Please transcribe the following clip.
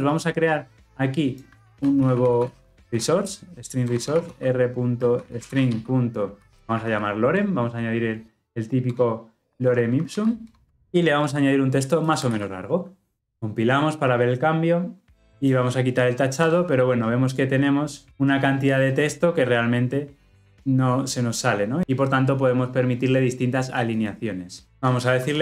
Vamos a crear aquí un nuevo resource, string resource, r.string. Vamos a llamar lorem, vamos a añadir el típico lorem ipsum y le vamos a añadir un texto más o menos largo. Compilamos para ver el cambio y vamos a quitar el tachado, pero bueno, vemos que tenemos una cantidad de texto que realmente no se nos sale, ¿no? Y por tanto podemos permitirle distintas alineaciones. Vamos a decirle